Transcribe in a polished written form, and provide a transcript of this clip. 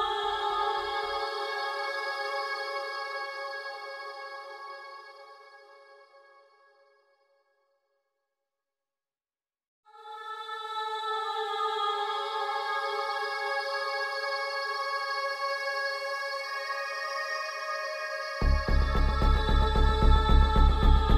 (no speech)